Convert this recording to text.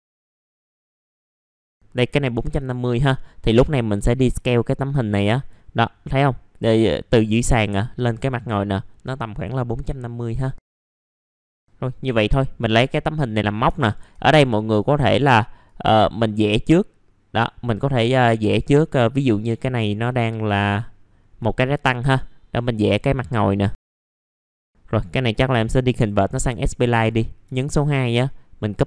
Đây cái này 450 ha. Thì lúc này mình sẽ đi scale cái tấm hình này á. Đó, thấy không? Để từ dưới sàn lên cái mặt ngồi nè, nó tầm khoảng là 450 ha. Rồi, như vậy thôi, mình lấy cái tấm hình này làm mốc nè. Ở đây mọi người có thể là mình vẽ trước. Đó, mình có thể vẽ trước, ví dụ như cái này nó đang là một cái tăng ha. Đó, mình vẽ cái mặt ngồi nè. Rồi, cái này chắc là em sẽ đi convert nó sang SPLine đi. Nhấn số 2 á, mình